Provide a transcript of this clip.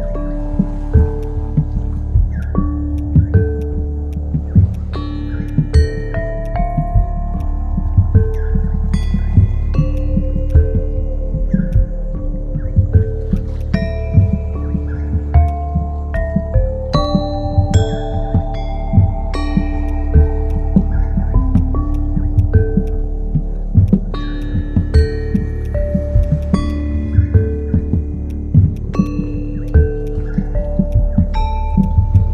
(no speech)